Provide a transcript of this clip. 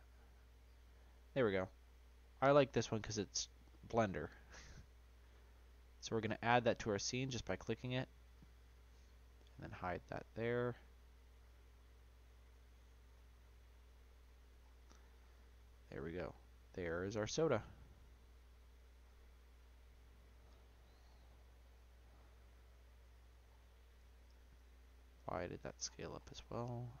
There we go. I like this one because it's Blender. So we're going to add that to our scene just by clicking it. And then hide that there. There we go. There is our soda. Why did that scale up as well?